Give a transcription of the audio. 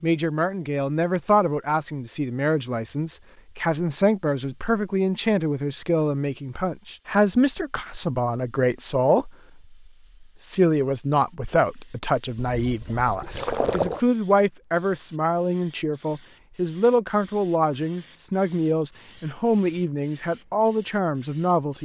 Major Martingale never thought about asking to see the marriage license. Captain Cinquebars was perfectly enchanted with her skill in making punch. "Has Mr. Casaubon a great soul?" Celia was not without a touch of naive malice. His secluded wife ever smiling and cheerful, his little comfortable lodgings, snug meals, and homely evenings had all the charms of novelty